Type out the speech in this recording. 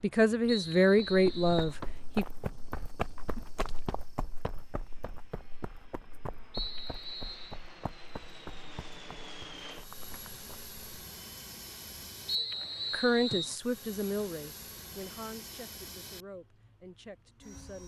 Because of his very great love, he... Current as swift as a mill race, when Hans checked it with the rope and checked too suddenly.